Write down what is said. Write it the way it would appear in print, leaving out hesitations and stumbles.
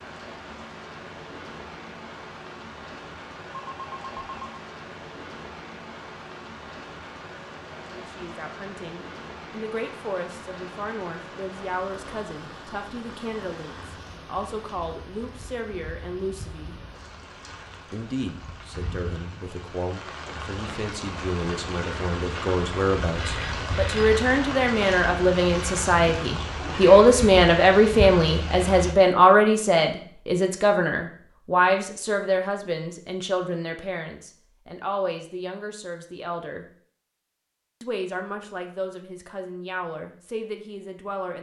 She's out hunting. In the great forests of the far north lives Yowler's cousin, Tufty the Canada lynx, also called Loup Cervier and Lucivee. Indeed, said Durhan with a qualm, for he fancied Julius might have learned of Gore's whereabouts. But to return to their manner of living in society, the oldest man of every family, as has been already said, is its governor. Wives serve their husbands and children their parents, and always the younger serves the elder. His ways are much like those of his cousin Yowler, save that he is a dweller in